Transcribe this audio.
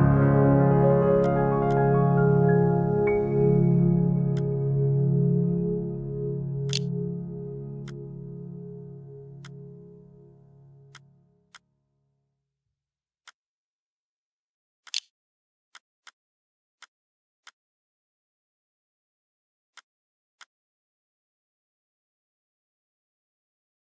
(no speech)